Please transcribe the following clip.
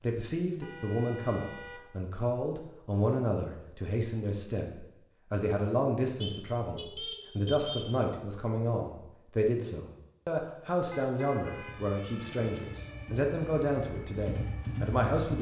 They perceived the woman coming, and called on one another to hasten their step, as they had a long distance to travel, and the dusk of night was coming on. They did so. "A house down yonder where I keep strangers, and let them go down to it today, and my house will